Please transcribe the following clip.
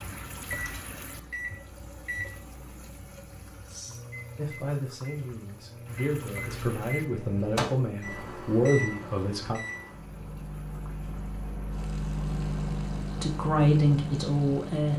If by the same means, Deirdre is provided with a medical man worthy of its degrading it all